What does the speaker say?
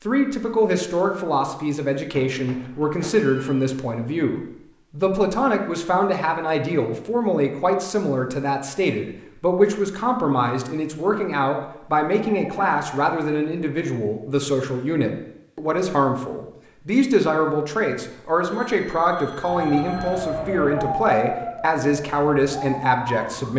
3 typical historic philosophies of education were considered from this point of view. The Platonic was found to have an ideal formally quite similar to that stated, but which was compromised in its working out by making a class rather than an individual the social unit. What is harmful? These desirable traits are as much a product of calling the impulse of fear into play as is cowardice and abject submission.